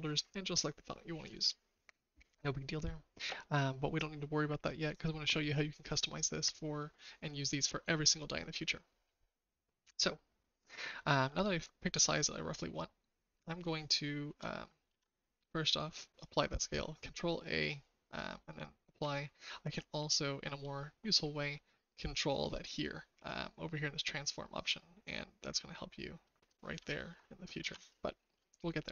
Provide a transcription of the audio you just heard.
and just select the font you want to use. No big deal there, but we don't need to worry about that yet because I want to show you how you can customize this for and use these for every single die in the future. So now that I've picked a size that I roughly want, I'm going to first off apply that scale, Control A, and then apply. I can also, in a more useful way, control that here over here in this transform option, and that's going to help you right there in the future, but we'll get there.